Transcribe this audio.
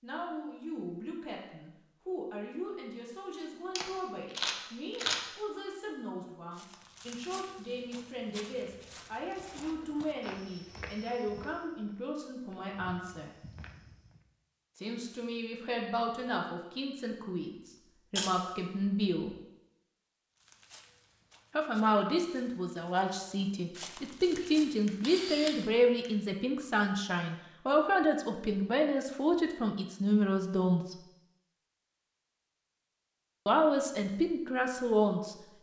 Now you, Blue Captain, who are you and your soldiers going to obey? Me or the snub-nosed one? In short, dear Miss Prendergast, I ask you to marry me, and I will come in person for my answer. Seems to me we've had about enough of kings and queens, remarked Captain Bill. Half a mile distant was a large city, its pink tintings glistered bravely in the pink sunshine, while hundreds of pink banners floated from its numerous domes. Flowers and pink grass lawns,